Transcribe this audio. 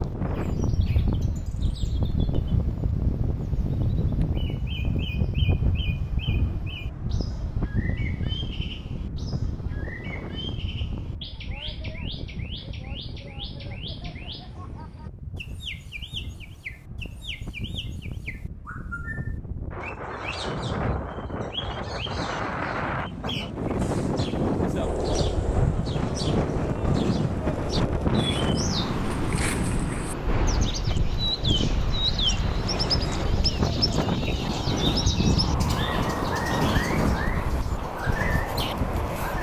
(no speech)